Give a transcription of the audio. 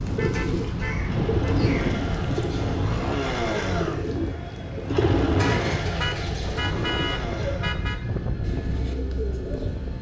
(no speech)